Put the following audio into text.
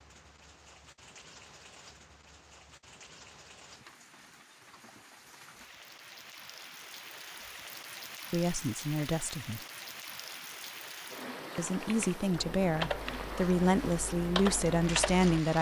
Quiescence in their destiny is an easy thing to bear, the relentlessly lucid understanding that